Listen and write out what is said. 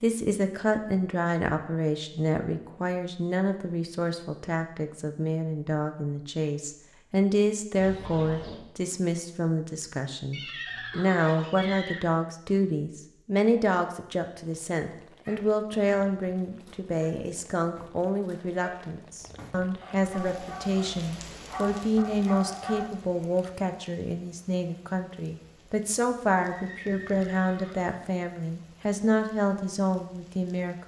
This is a cut and dried operation that requires none of the resourceful tactics of man and dog in the chase, and is, therefore, dismissed from the discussion. Now, what are the dog's duties? Many dogs object to the scent, and will trail and bring to bay a skunk only with reluctance. Hound has a reputation for being a most capable wolf catcher in his native country, but so far the purebred hound of that family has not held his own with the American